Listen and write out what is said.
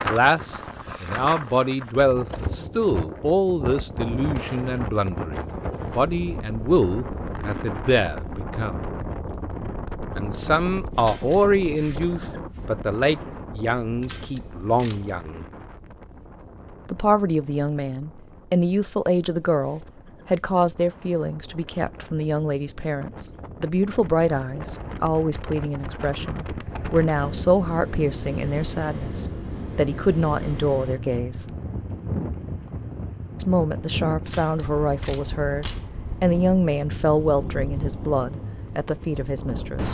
Alas, in our body dwelleth still all this delusion and blundering. Body and will hath it there become. And some are hoary in youth, but the late young keep long young. The poverty of the young man, and the youthful age of the girl, had caused their feelings to be kept from the young lady's parents. The beautiful bright eyes, always pleading in expression, were now so heart-piercing in their sadness that he could not endure their gaze. At this moment the sharp sound of a rifle was heard, and the young man fell weltering in his blood at the feet of his mistress.